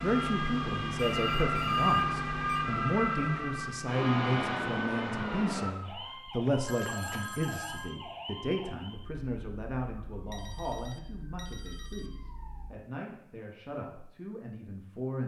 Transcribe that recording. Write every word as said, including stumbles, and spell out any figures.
Very few people, he says, are perfectly honest, and the more dangerous society makes it for a man to be so, the less likely he is to be. At daytime, the prisoners are led out into a long hall and can do much as they please. At night, they are shut up, two and even four